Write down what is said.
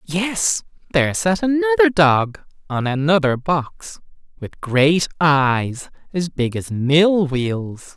Yes, there sat another dog on another box, with great eyes as big as mill wheels.